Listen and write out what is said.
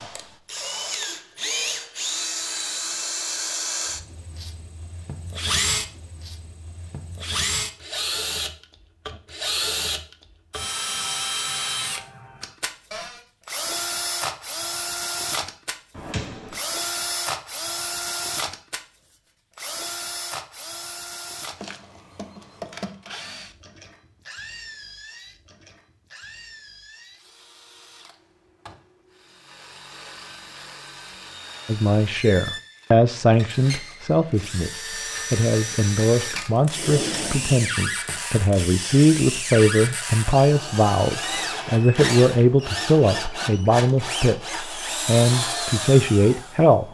My share. It has sanctioned selfishness. It has endorsed monstrous pretensions. It has received with favor impious vows, as if it were able to fill up a bottomless pit, and to satiate hell.